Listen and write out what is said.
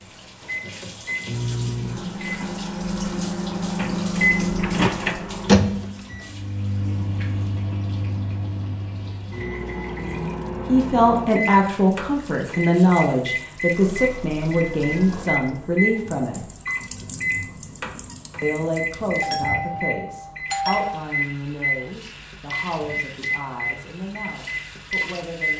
He felt an actual comfort from the knowledge that the sick man would gain some relief from it. Veil lay close about the face, outlining the nose, the hollows of the eyes, and the mouth, but whether the